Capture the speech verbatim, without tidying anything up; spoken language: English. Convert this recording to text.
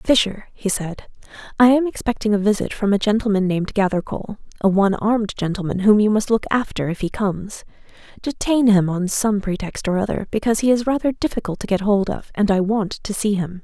"Fisher," he said, "I am expecting a visit from a gentleman named Gathercole, a one-armed gentleman whom you must look after if he comes. Detain him on some pretext or other, because he is rather difficult to get hold of, and I want to see him."